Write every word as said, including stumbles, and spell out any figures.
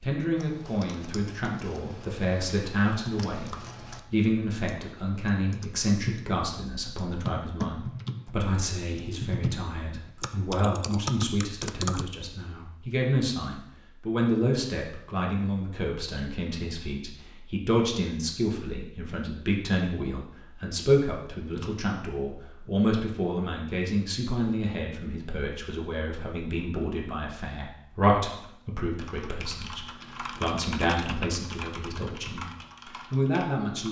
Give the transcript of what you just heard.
Tendering a coin through the trapdoor, the fare slipped out and away, leaving an effect of uncanny, eccentric ghastliness upon the driver's mind. But I say he's very tired, and well, not in the sweetest of tempers just now. He gave no sign, but when the low step gliding along the copestone came to his feet, he dodged in skillfully in front of the big turning wheel and spoke up through the little trapdoor almost before the man gazing supinely ahead from his perch was aware of having been boarded by a fare. "Right," approved the great personage, glancing down complacently over his double chin. And without that much